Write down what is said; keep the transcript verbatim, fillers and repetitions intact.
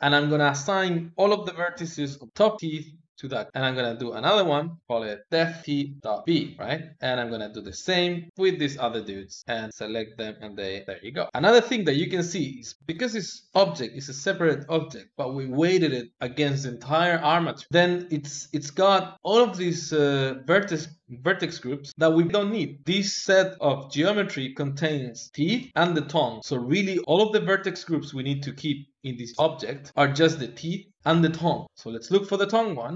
and I'm going to assign all of the vertices of top T to that. And I'm going to do another one, call it def T.B, right? And I'm going to do the same with these other dudes and select them, and they, there you go. Another thing that you can see is because this object is a separate object, but we weighted it against the entire armature, then it's it's got all of these uh, vertex vertex groups that we don't need. This set of geometry contains teeth and the tongue. So really all of the vertex groups we need to keep in this object are just the teeth and the tongue. So let's look for the tongue one.